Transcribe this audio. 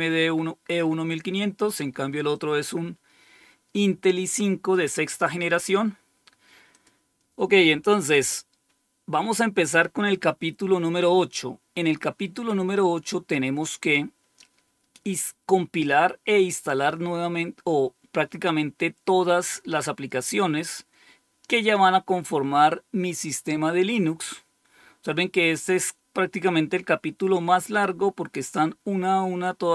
AMD E1500, en cambio el otro es un Intel i5 de 6ª generación. Ok, entonces vamos a empezar con el capítulo número 8. En el capítulo número 8 tenemos que compilar e instalar nuevamente o prácticamente todas las aplicaciones que ya van a conformar mi sistema de Linux. Observen que este es prácticamente el capítulo más largo porque están una a una todas